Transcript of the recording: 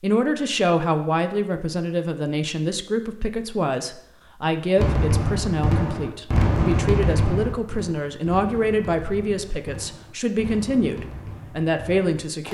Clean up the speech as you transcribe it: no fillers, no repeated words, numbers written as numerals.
In order to show how widely representative of the nation this group of pickets was, I give its personnel complete. To be treated as political prisoners inaugurated by previous pickets should be continued, and that failing to secure